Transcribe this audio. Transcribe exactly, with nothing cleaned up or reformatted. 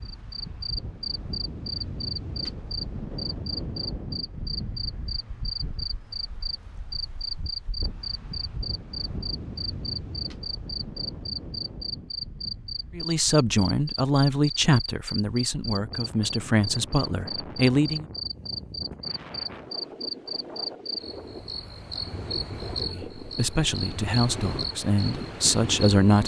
Subjoined a lively chapter from the recent work of Mister Francis Butler, a leading especially to house dogs and such as are not